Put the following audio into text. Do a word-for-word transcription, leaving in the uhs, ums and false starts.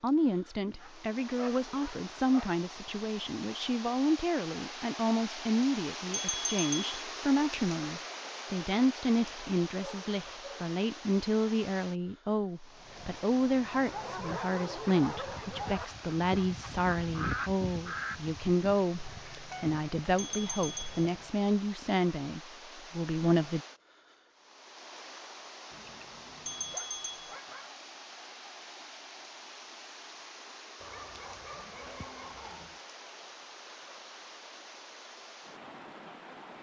On the instant, every girl was offered some kind of situation which she voluntarily and almost immediately exchanged for matrimony. They danced in it in dresses licht, frae late until the early, oh! But oh, their hearts were hard as flint, which vexed the laddies sairly, oh! You can go, and I devoutly hope the next man you sandbag will be one of the